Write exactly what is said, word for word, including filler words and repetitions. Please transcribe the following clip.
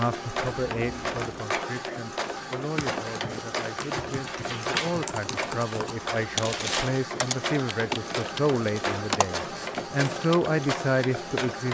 After proper eggs for the conscription, the lawyer told me that I couldn't get into all kinds of trouble if I showed a place on the civil register so late in the day. And so I decided to exist